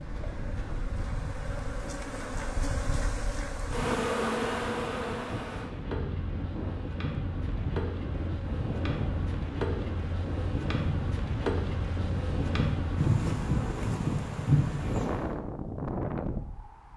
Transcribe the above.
(no speech)